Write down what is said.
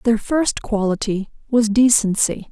Their first quality was decency.